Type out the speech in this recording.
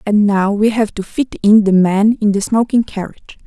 And now we have to fit in the man in the smoking carriage.